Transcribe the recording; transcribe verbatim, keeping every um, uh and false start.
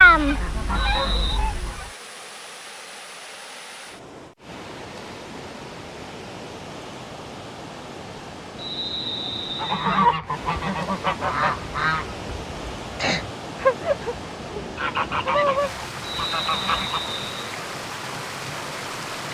(no speech)